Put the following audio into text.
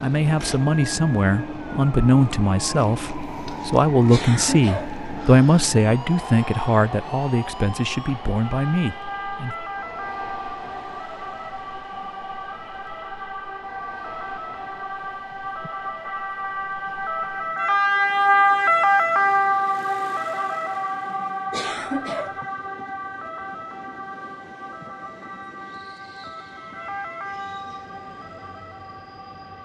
I may have some money somewhere, unbeknown to myself, so I will look and see. Though I must say I do think it hard that all the expenses should be borne by me.